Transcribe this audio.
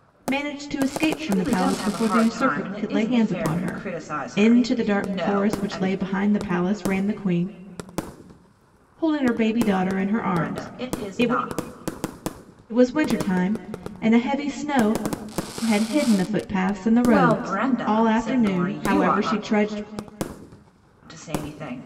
managed to escape from the palace before the usurper could lay hands upon her. Into the dark forest which lay behind the palace ran the queen, holding her baby daughter in her arms. It was wintertime, and a heavy snow had hidden the footpaths and the roads. All afternoon, however, she trudged to say anything.